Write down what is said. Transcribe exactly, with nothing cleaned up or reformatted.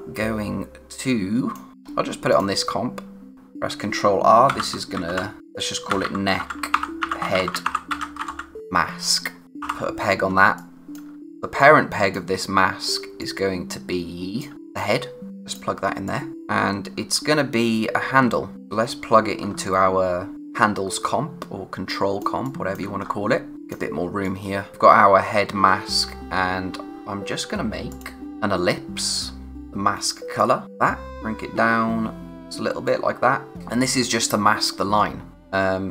going to, I'll just put it on this comp. Press Control R. This is gonna, let's just call it neck, head, mask. Put a peg on that. The parent peg of this mask is going to be the head. Let's plug that in there. And it's gonna be a handle. Let's plug it into our handles comp or control comp, whatever you want to call it. Get a bit more room here. We've got our head mask, and I'm just gonna make an ellipse. The mask color, that, shrink it down. It's a little bit like that, and this is just to mask the line. Um,